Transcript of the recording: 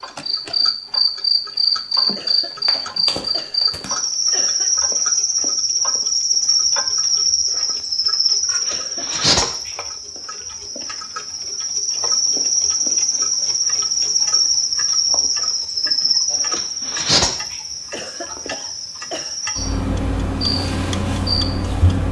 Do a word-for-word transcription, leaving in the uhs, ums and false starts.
(no speech)